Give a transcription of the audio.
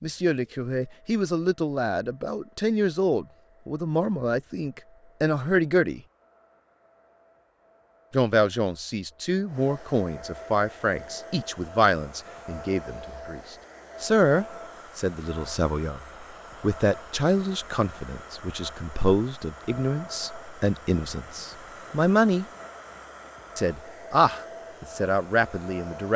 Monsieur le Curé, he was a little lad, about 10 years old, with a marmot, I think, and a hurdy-gurdy." Jean Valjean seized 2 more coins of 5 francs, each with violence, and gave them to the priest. "Sir," said the little Savoyard, with that childish confidence which is composed of ignorance and innocence, "my money," said, "Ah!" and set out rapidly in the direction